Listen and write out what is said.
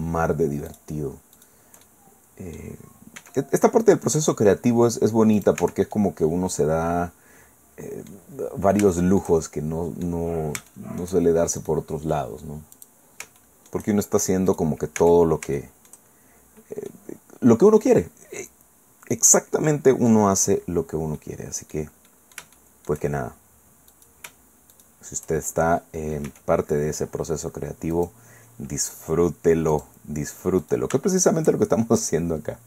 mar de divertido. Esta parte del proceso creativo es bonita porque es como que uno se da varios lujos que no suele darse por otros lados, ¿no? Porque uno está haciendo como que todo lo que uno quiere. Exactamente uno hace lo que uno quiere. Así que, pues que nada. Si usted está en parte de ese proceso creativo, disfrútelo. Que es precisamente lo que estamos haciendo acá.